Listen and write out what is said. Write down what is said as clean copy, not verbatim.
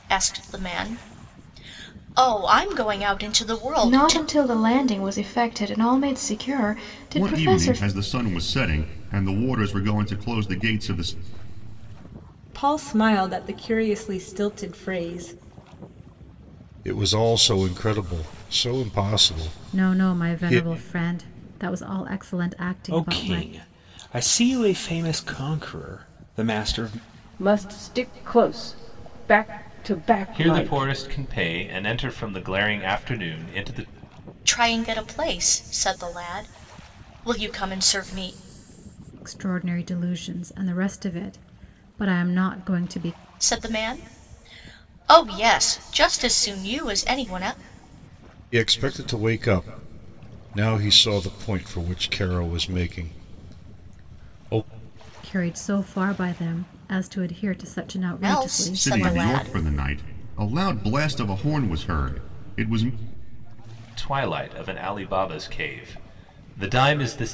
asked the man. "Oh, I'm going out into the world." Not until the landing was effected and all made secure did Professor... One evening, as the sun was setting and the warders were going to close the gates of the... Paul smiled at the curiously stilted phrase. It was all so incredible, so impossible. No, my venerable friend. That was all excellent acting. O King, I see you a famous conqueror, the master of... Must stick close, back to back. Here the poorest can pay and enter from the glaring afternoon into the... Try and get a place, said the lad. Will you come and serve me? Extraordinary delusions and the rest of it. But I am not going to be... said the man. Oh yes, just as soon you as anyone else. He expected to wake up. Now he saw the point for which Kara was making. Oh. Carried so far by them as to adhere to such an outrageously... Sitting in New York for the night, a loud blast of a horn was heard. It was... Twilight of an Ali Baba's cave. The dime is this...